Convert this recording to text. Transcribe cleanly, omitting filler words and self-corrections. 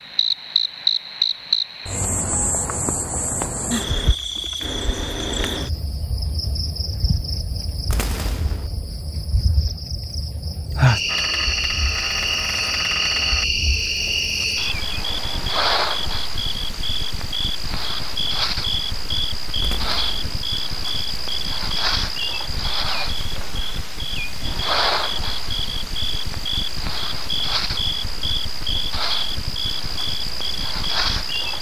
(no speech)